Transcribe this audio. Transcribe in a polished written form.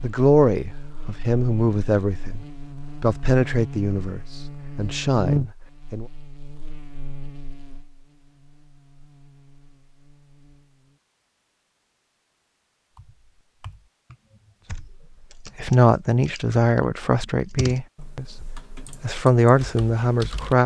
The glory of him who moveth everything doth penetrate the universe, and shine in If not, then each desire would frustrate be, as from the artisan the hammer's craft